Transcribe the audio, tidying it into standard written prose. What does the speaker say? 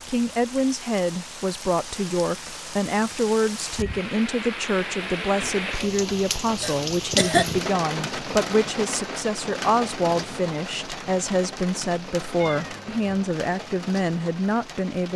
King Edwin's head was brought to York, and afterwards taken into the church of the blessed Peter the Apostle, which he had begun, but which his successor Oswald finished, as has been said before. The hands of active men had not been able